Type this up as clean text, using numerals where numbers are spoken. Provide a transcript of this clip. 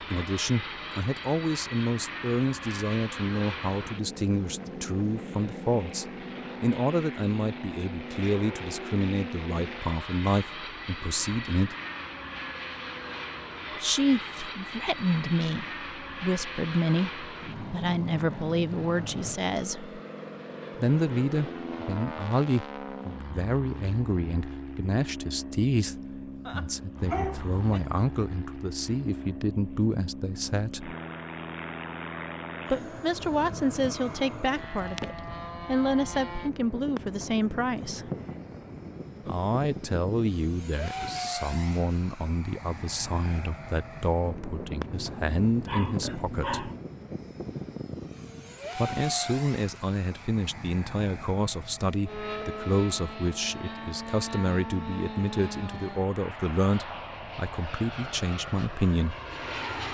In addition, I had always a most earnest desire to know how to distinguish the true from the false, in order that I might be able clearly to discriminate the right path in life and proceed in it. "She threatened me," whispered Minnie, "but I never believe a word she says." Then the leader, young Ali, got very angry and gnashed his teeth and said they would throw my uncle into the sea if he didn't do as they said. "But Mr. Watson says he'll take back part of it and let us have pink and blue for the same price." "I tell you there is someone on the other side of that door putting his hand in his pocket." But as soon as I had finished the entire course of study, the close of which it is customary to be admitted into the order of the learned, I completely changed my opinion.